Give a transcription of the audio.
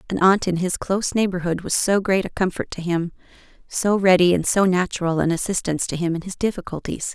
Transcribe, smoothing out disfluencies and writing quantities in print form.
An aunt in his close neighborhood was so great a comfort to him, so ready and so natural an assistance to him in his difficulties.